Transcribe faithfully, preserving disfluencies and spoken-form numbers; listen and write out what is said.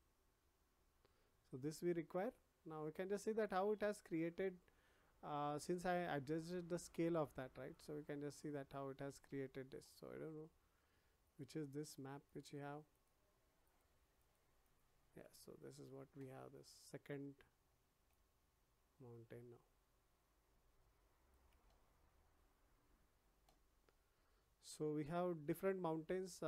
So this we require. Now we can just see that how it has created uh, since I adjusted the scale of that, right? So we can just see that how it has created this. So I don't know which is this map which you have. Yeah, so this is what we have, this second mountain now. So we have different mountains. Uh,